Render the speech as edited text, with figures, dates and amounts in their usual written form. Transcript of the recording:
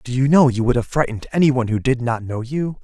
Do you know you would have frightened anyone who did not know you?